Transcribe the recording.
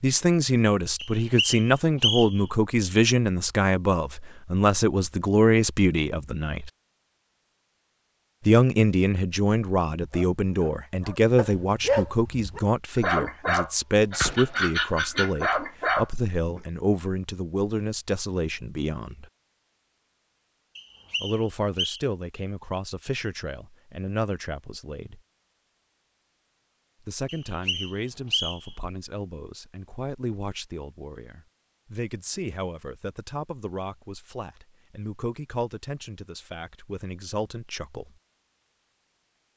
These things he noticed, but he could see nothing to hold Mukoki's vision in the sky above, unless it was the glorious beauty of the night. The young Indian had joined Rod at the open door, and together they watched Mukoki's gaunt figure as it sped swiftly across the lake, up the hill, and over into the wilderness desolation beyond. A little farther still they came across a fisher trail, and another trap was laid. The second time he raised himself upon his elbows and quietly watched the old warrior. They could see, however, that the top of the rock was flat, and Mukoki called attention to this fact with an exultant chuckle.